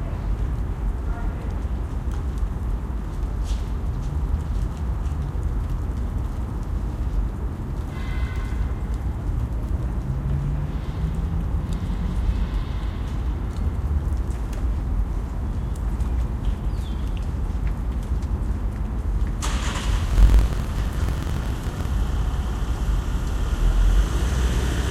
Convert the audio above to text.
(no speech)